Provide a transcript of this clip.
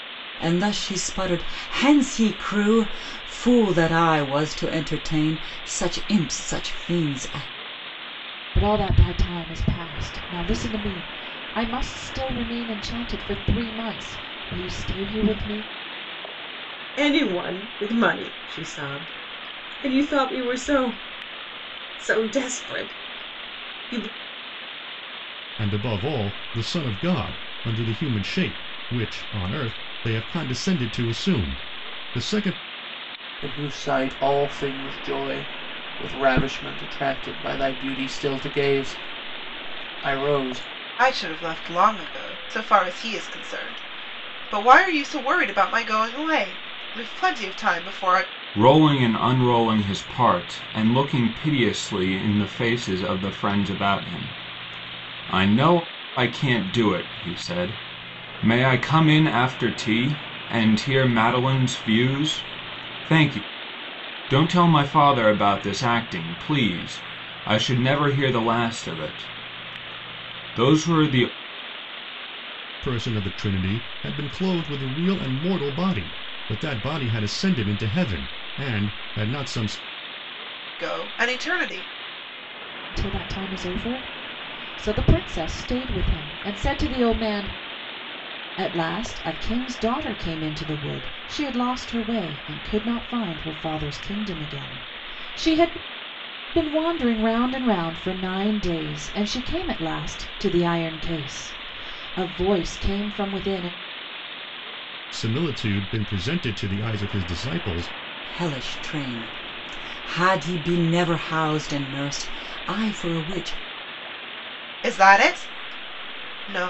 And thus she sputtered, "Hence, ye crew! Fool that I was to entertain Such imps, such fiends But all that bad time is past. Now listen to me. I must still remain enchanted for 3 months. Will you stay here with me?" "Anyone with money," she sobbed. "And you thought we were so desperate. And above all, the Son of God, under the human shape which, on earth, they have condescended to assume. The second, in whose sight all things joy, with ravishment attracted by thy beauty still to gaze." I rose. "I should have left long ago, so far as he is concerned. But why are you so worried about my going away? We've plenty of time before I—" Rolling and unrolling his part, and looking piteously in the faces of the friends about him. "I know I can't do it," he said. "May I come in after tea, and hear Madeline's views? Thank you. Don't tell my father about this acting, please. I should never hear the last of it." Those were the person of the Trinity had been clothed with a real and mortal body, but that body had ascended into heaven, and had not some go an eternity until that time is over. So the princess stayed with him, and said to the old man, "At last a king's daughter came into the wood. She had lost her way, and could not find her father's kingdom again. She had been wandering round and round for 9 days, and she came at last to the iron case. A voice came from within." Similitude been presented to the eyes of his disciples. "Hellish train! Had ye been never housed and nursed, I for a witch—" "Is that it? No.